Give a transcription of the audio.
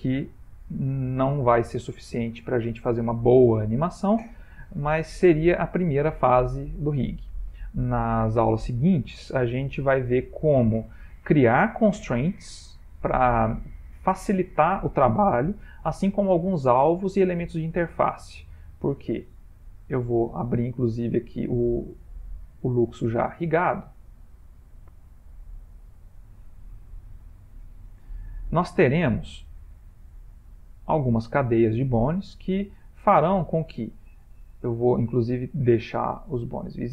que não vai ser suficiente para a gente fazer uma boa animação, mas seria a primeira fase do rig. Nas aulas seguintes, a gente vai ver como criar constraints para facilitar o trabalho, assim como alguns alvos e elementos de interface. Por quê? Eu vou abrir, inclusive, aqui o Luxo já rigado. Nós teremos algumas cadeias de bones que farão com que eu vou, inclusive, deixar os bones visíveis.